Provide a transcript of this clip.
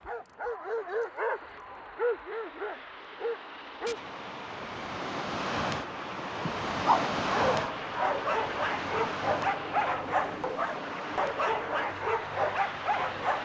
(no speech)